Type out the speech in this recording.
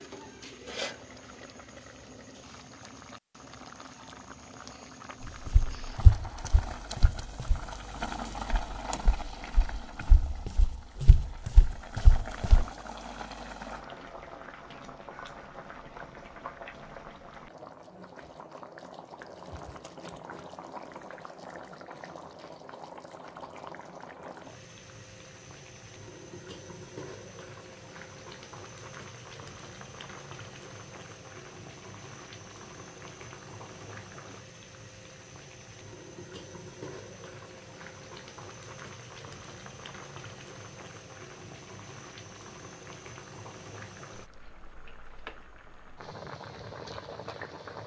(no speech)